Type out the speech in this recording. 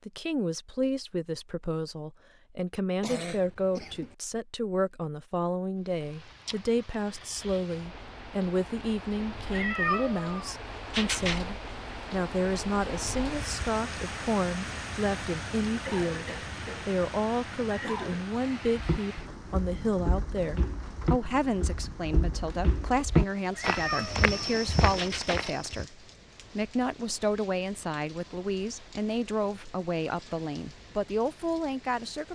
The king was pleased with this proposal and commanded Ferko to set to work on the following day. The day passed slowly, and with the evening came the little mouse and said, "Now there is not a single stalk of corn left in any field. They are all collected in one big heap on the hill out there." "Oh heavens!" exclaimed Matilda, clasping her hands together and the tears falling still faster. McNutt was stowed away inside with Louise, and they drove away up the lane. "But the old fool ain't got a